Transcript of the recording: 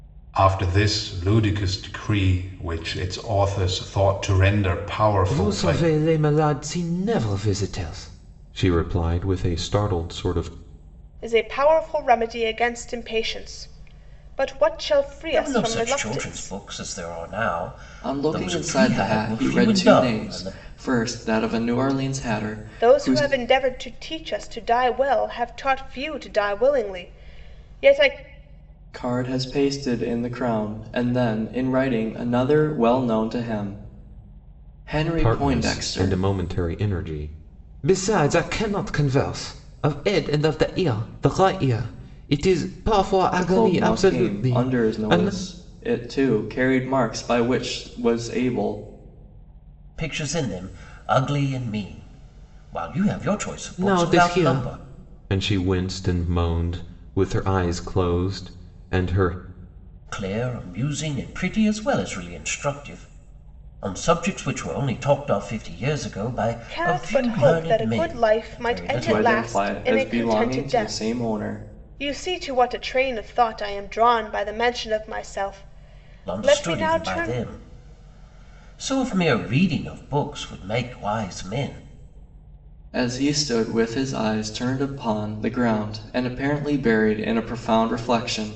After this ludicrous decree, which its authors thought to render powerful... Vous savez, les malades never visit us, she replied with a startled sort of... is a powerful remedy against impatience. But what shall free us from reluctance? There were no such children's books as there are now. On looking inside the hat, he read two names. First, that of a New Orleans hatter. Those who have endeavored to teach us to die well have taught few to die willingly. Yet Card has pasted in the crown, and then, in writing, another well known to him. Henry Poindexter. And a momentary energy. Besides, I cannot converse. Of head and of the ear, the right ear. It is powerful agony, absolutely. Under his nose. It, too, carried marks by which was able. Pictures in them, ugly and mean. While you have your choice of books without number. And she winced and moaned, with her eyes closed, and her... clear, amusing, and pretty, as well as really instructive. On subjects which were only talked of 50 years ago by a few learned men. Cannot but hope that a good life might end at last in a contented death. The same owner. You see to what a train of thought I am drawn by the mention of myself. Let me now turn... by them. So if mere reading of books would make wise men... As he stood with his eyes turned upon the ground, and apparently buried in a profound reflection,